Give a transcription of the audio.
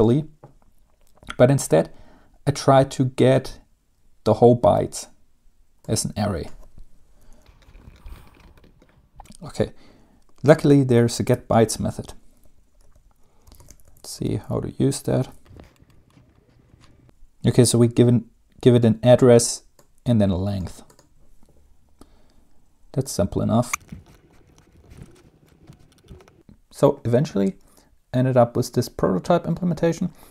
but instead I try to get the whole bytes as an array. Okay, luckily there's a getBytes method. Let's see how to use that. Okay, so we give it an address and then a length. That's simple enough. So eventually ended up with this prototype implementation,